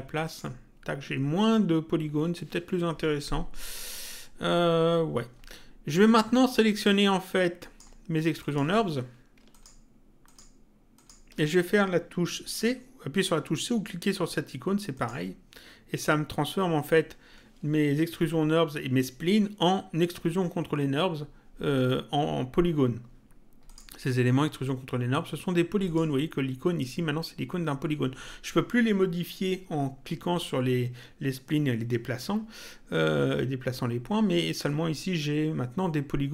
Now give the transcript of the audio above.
place. Tac, j'ai moins de polygones, c'est peut-être plus intéressant. Ouais. Je vais maintenant sélectionner en fait mes extrusion NURBS. Et je vais faire la touche C, appuyer sur la touche C ou cliquer sur cette icône, c'est pareil. Et ça me transforme en fait mes extrusions NURBS et mes splines en extrusion contre les NURBS en polygones. Ces éléments extrusion contre les NURBS, ce sont des polygones. Vous voyez que l'icône ici, maintenant, c'est l'icône d'un polygone. Je ne peux plus les modifier en cliquant sur les splines et les déplaçant les points, mais seulement ici, j'ai maintenant des polygones.